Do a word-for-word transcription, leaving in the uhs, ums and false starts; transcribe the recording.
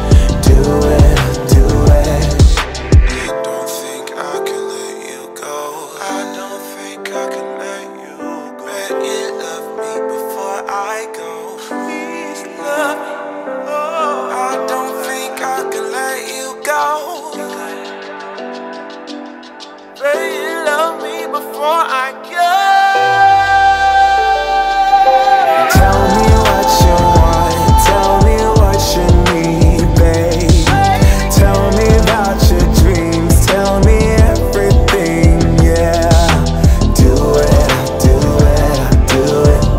Do it, do it. I don't think I can let you go. I don't think I can let you go. Bet you love me before I go. Please love me. Oh, I don't think I can let you go. Bet you love me before I go. Tell me what you want, tell me what you need, babe. Tell me about your dreams, tell me everything, yeah. Do it, do it, do it,